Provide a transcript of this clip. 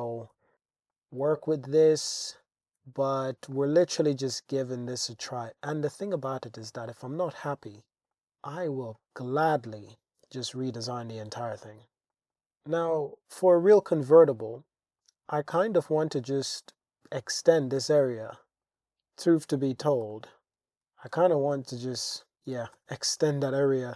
work with this, but we're literally just giving this a try. And the thing about it is that if I'm not happy, I will gladly just redesign the entire thing. Now, for a real convertible, I kind of want to just extend this area. Truth to be told, I kind of want to just, extend that area